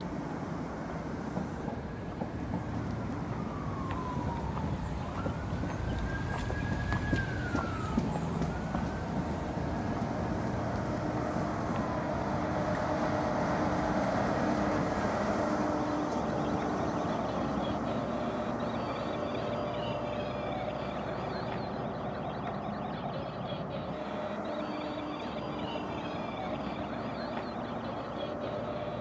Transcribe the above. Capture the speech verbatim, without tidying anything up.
(no speech)